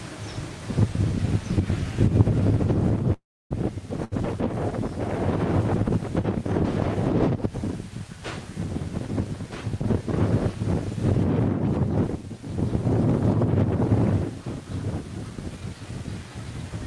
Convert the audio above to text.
(no speech)